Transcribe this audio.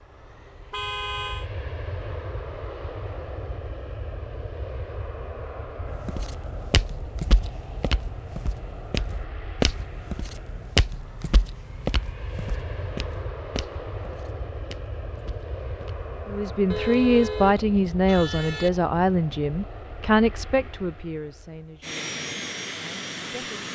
Who's been 3 years biting his nails on a desert island gym can't expect to appear as sane as you.